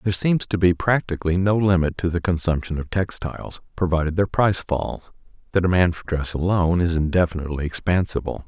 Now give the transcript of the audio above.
There seems to be practically no limit to the consumption of textiles, provided their price falls. The demand for dress alone is indefinitely expansible.